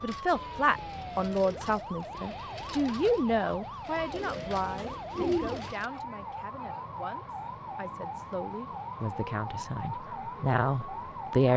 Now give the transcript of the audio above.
but it fell flat on Lord Southminster. Do you know why I do not rise and go down to my cabin at once? I said slowly. Was the countersign. Now, the air